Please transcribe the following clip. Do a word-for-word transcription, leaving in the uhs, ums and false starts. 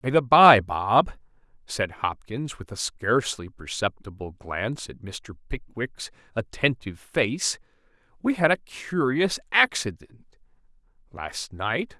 "Goodbye, Bob," said Hopkins, with a scarcely perceptible glance at Mister Pickwick's attentive face. "We had a curious accident. Last night